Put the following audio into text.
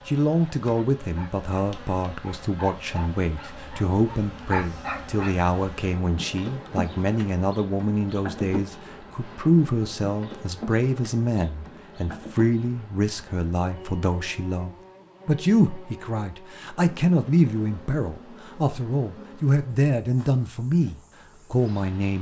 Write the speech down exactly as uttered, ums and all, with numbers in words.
She longed to go with him, but her part was to watch and wait, to hope and pray, till the hour came when she, like many another woman in those days, could prove herself as brave as a man, and freely risk her life for those she loved. "But you," he cried, "I cannot leave you in peril. After all you have dared and done for me. Call my name